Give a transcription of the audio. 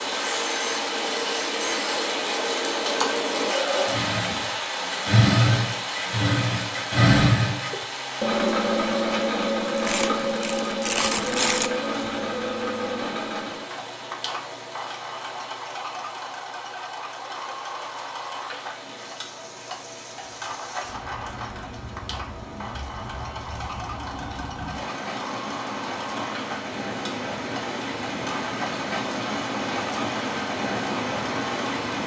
(no speech)